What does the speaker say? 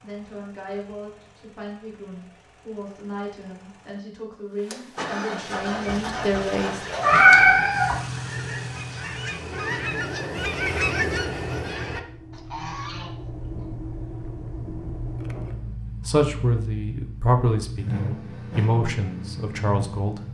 Then turned Gaiavold to find Wiglund, who was denied to him. Then she took the ring and the train went their ways. Such were the, properly speaking, emotions of Charles Gould.